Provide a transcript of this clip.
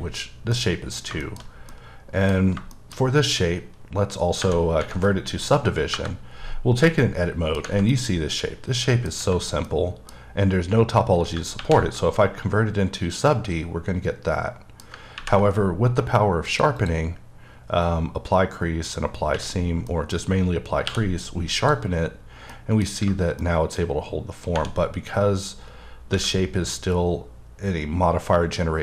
which this shape is 2. And for this shape, let's also convert it to subdivision. We'll take it in edit mode, and you see this shape. This shape is so simple, and there's no topology to support it. So if I convert it into sub-D, we're going to get that. However, with the power of sharpening, apply crease and apply seam, or just mainly apply crease, we sharpen it, and we see that now it's able to hold the form. But because the shape is still in a modifier generated